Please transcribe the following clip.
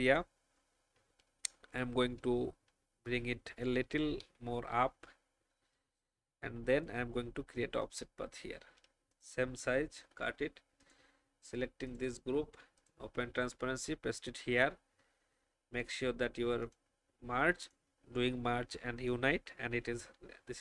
area. I'm going to bring it a little more up, and then I'm going to create offset path here. Same size, cut it, selecting this group, open transparency, paste it here. Make sure that you are doing merge and unite, and this